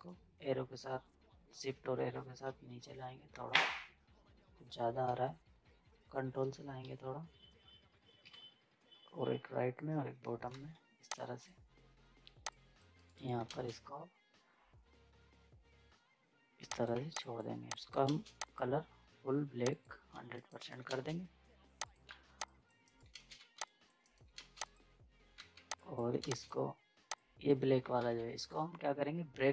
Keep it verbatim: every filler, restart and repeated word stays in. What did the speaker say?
इसको एरो के साथ, शिफ्ट और एरो के साथ नीचे लाएंगे, थोड़ा ज़्यादा आ रहा है, कंट्रोल से लाएंगे थोड़ा, और एक राइट में और एक बॉटम में, इस तरह से यहाँ पर इसको इस तरह से छोड़ देंगे। इसका हम colour full black hundred percent कर देंगे और इसको ये ब्लैक वाला जो है इसको हम क्या करेंगे, ब्रेक